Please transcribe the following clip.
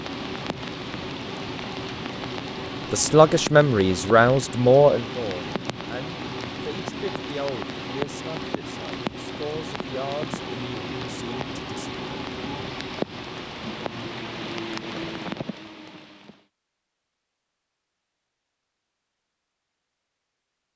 The sluggish memories roused more and more, and, for each bit of the old reasserted itself, scores of yards of the new seemed to disappear.